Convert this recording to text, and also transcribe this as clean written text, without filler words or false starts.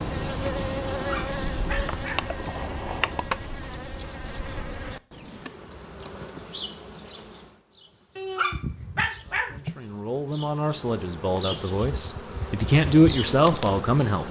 Roll them on our sledges, bawled out the voice. If you can't do it yourself, I'll come and help.